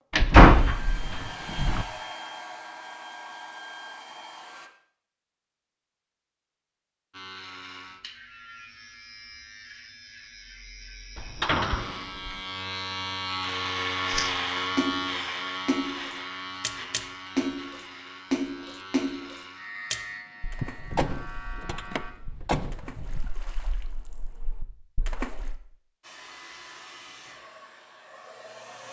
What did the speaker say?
(no speech)